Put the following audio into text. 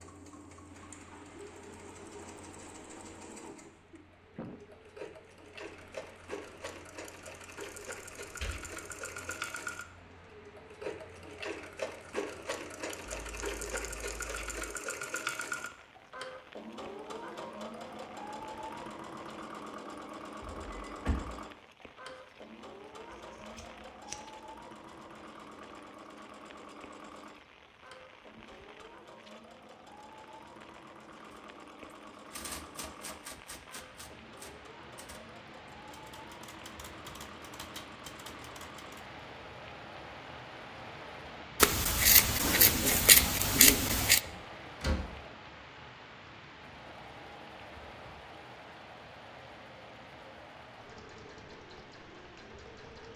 (no speech)